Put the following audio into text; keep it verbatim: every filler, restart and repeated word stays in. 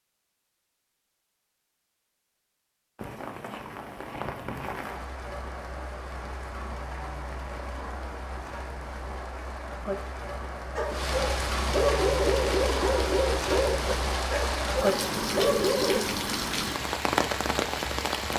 Good. Good.